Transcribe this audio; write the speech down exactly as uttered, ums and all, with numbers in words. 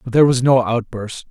But there was no outburst.